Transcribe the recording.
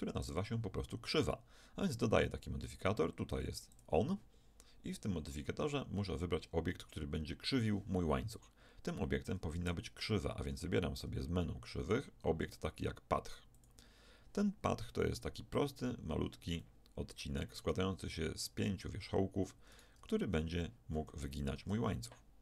które nazywa się po prostu krzywa. A więc dodaję taki modyfikator, tutaj jest on i w tym modyfikatorze muszę wybrać obiekt, który będzie krzywił mój łańcuch. Tym obiektem powinna być krzywa, a więc wybieram sobie z menu krzywych obiekt taki jak path. Ten path to jest taki prosty, malutki odcinek składający się z 5 wierzchołków, który będzie mógł wyginać mój łańcuch.